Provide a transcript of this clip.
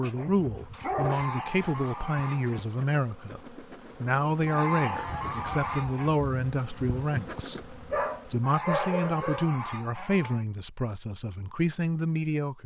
rule among the capable pioneers of America. Now they are rare, except in the lower industrial ranks. Democracy and opportunity are favoring this process of increasing the mediocre.